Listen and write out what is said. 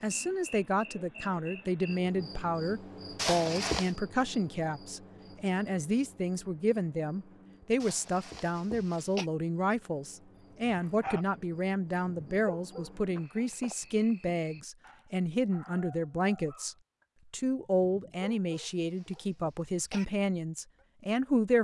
As soon as they got to the counter, they demanded powder, balls, and percussion caps, and as these things were given them, they were stuffed down their muzzle-loading rifles. And what could not be rammed down the barrels was put in greasy skin bags and hidden under their blankets. Too old and emaciated to keep up with his companions, and who therefore